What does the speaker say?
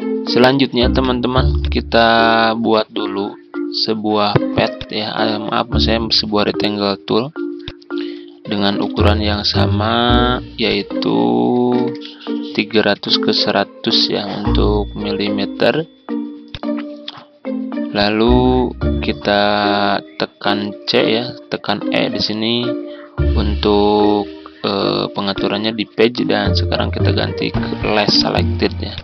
Selanjutnya teman-teman, kita buat dulu sebuah pad ya, sebuah rectangle tool dengan ukuran yang sama, yaitu 300x100 ya untuk milimeter. Lalu kita tekan C ya, tekan E di sini untuk pengaturannya di page, dan sekarang kita ganti ke less selected ya.